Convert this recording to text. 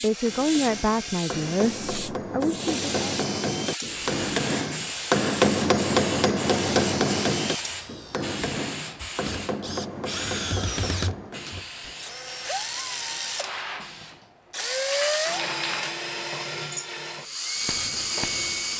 If you're going right back, my dear, I wish you good luck.